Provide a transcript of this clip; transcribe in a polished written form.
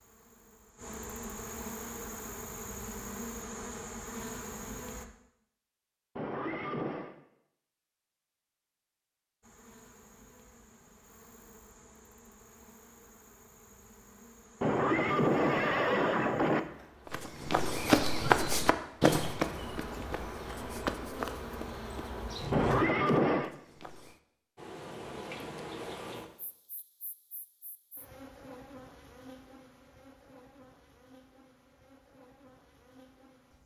(no speech)